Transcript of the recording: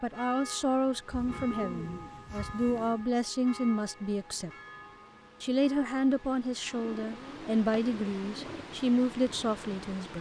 But our sorrows come from heaven, as do our blessings and must be accepted. She laid her hand upon his shoulder, and by degrees she moved it softly to his breast.